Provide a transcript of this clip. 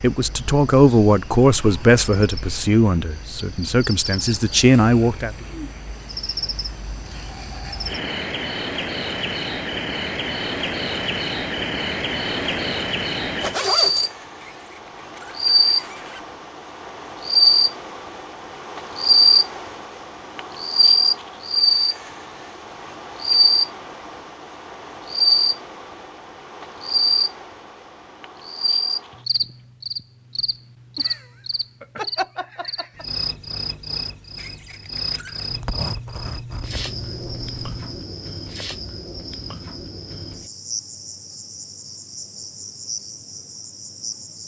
It was to talk over what course was best for her to pursue under certain circumstances that she and I walked out.